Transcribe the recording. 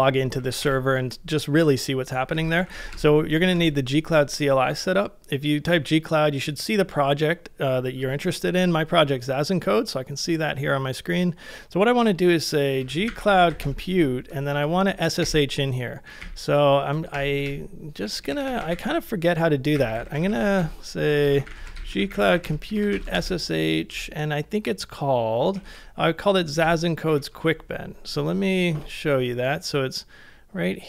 log into the server and just really see what's happening there. So you're going to need the gcloud CLI set up. If you type gcloud, you should see the project that you're interested in. My project's AsynCode, so I can see that here on my screen. So what I want to do is say gcloud compute, and then I want to SSH in here. So I kind of forget how to do that. I'm going to say gcloud compute SSH, and I think I called it AsynCode's QuickBend. So let me show you that. So it's right